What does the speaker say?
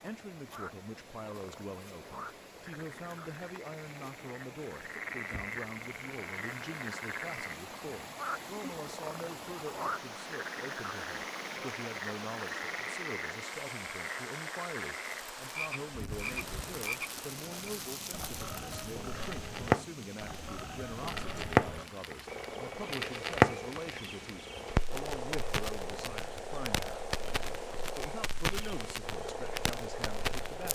Entering the court on which Poirot's dwelling opened, Tito found the heavy iron knocker on the door thickly bound round with wool and ingeniously fastened with cord. Romola saw no further outward slip open to her, but he had no knowledge that could serve as a starting point for inquiry, and not only her innate reserve, but more noble sensitiveness made her shrink from assuming an attitude of generosity regarding others, by publishing Tessa's relation to Tito, along with her own desire to find her. But without further notice of her, stretched out his hand to take the bag